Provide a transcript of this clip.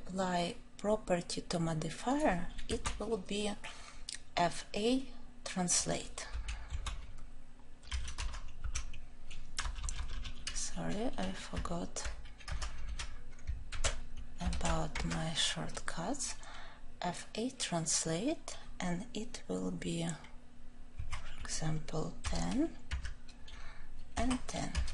apply property to modifier, it will be FA translate. Sorry, I forgot about my shortcuts. FA translate, and it will be, for example, 10 and 10.